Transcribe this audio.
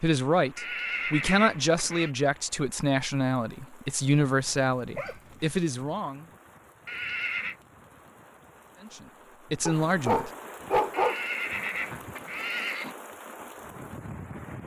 It is right. We cannot justly object to its nationality, its universality. If it is wrong, its enlargement.